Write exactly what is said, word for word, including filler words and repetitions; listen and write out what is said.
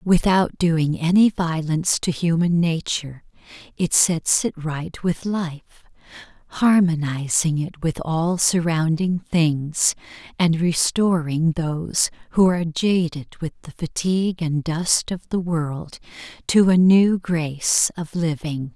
without doing any violence to human nature. It sets it right with life, harmonizing it with all surrounding things and restoring those who are jaded with the fatigue and dust of the world to a new grace of living.